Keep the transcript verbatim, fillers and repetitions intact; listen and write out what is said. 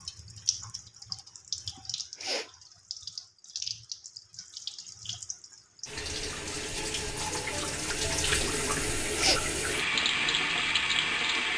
(no speech)